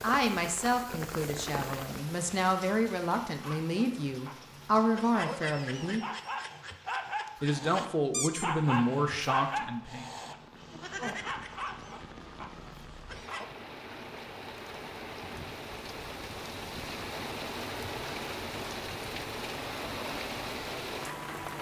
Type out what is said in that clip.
I myself, concluded Chavalet, must now very reluctantly leave you. Au revoir, fair lady. It is doubtful which would have been the more shocked and pained.